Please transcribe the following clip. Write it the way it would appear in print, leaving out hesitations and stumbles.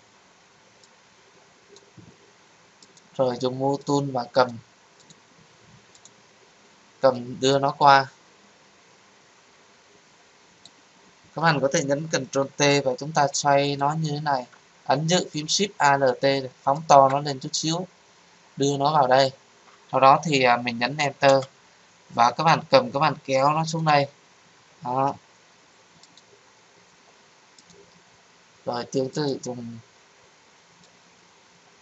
Rồi dùng Move Tool và cầm đưa nó qua. Các bạn có thể nhấn Ctrl T và chúng ta xoay nó như thế này. Ấn giữ phím Shift Alt để phóng to nó lên chút xíu. Đưa nó vào đây. Sau đó thì mình nhấn Enter. Và các bạn kéo nó xuống đây. Đó. Rồi tương tự dùng